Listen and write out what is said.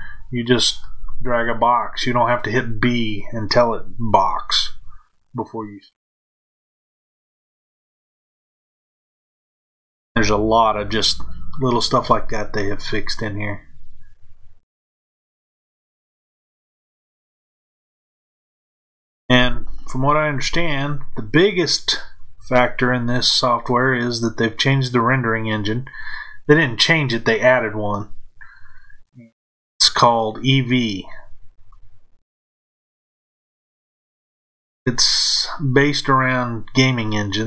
you just drag a box. You don't have to hit B and tell it box before you. There's a lot of just little stuff like that they have fixed in here. And from what I understand, the biggest factor in this software is that they've changed the rendering engine. They didn't change it, they added one. It's called EV. It's based around gaming engines.